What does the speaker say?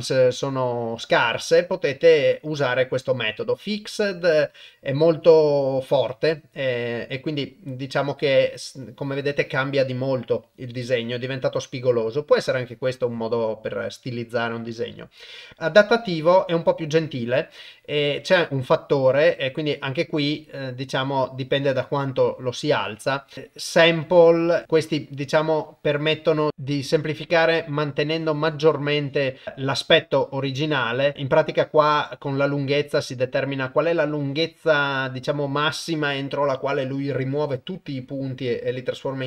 sono scarse, potete usare questo metodo. Fixed è molto forte e quindi diciamo che, come vedete, cambia di molto il disegno, è diventato spigoloso. Può essere anche questo un modo per stilizzare un disegno. Adattativo è un po' più gentile, c'è un fattore e quindi anche qui diciamo dipende da quanto lo si alza. Sample, questi diciamo permettono di semplificare mantenendo maggiormente l'aspetto originale. In pratica qua con la lunghezza si determina qual è la lunghezza diciamo massima entro la quale lui rimuove tutti i punti e li trasforma